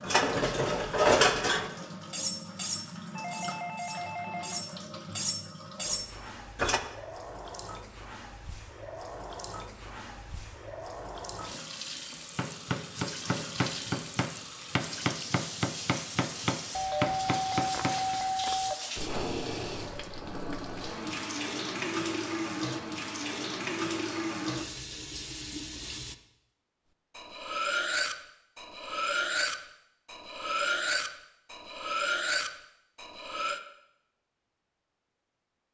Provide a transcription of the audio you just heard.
(no speech)